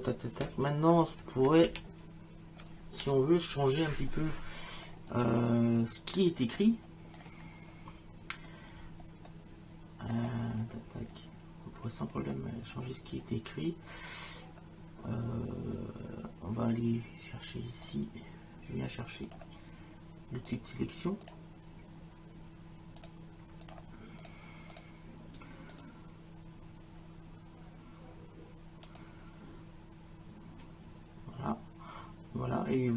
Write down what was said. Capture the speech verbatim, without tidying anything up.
Tac, tac, tac. Maintenant, on pourrait, si on veut, changer un petit peu euh, ce qui est écrit. Euh, tac, tac. On pourrait sans problème changer ce qui est écrit. Euh, on va aller chercher ici. Je viens chercher l'outil de sélection. Voilà, voilà, et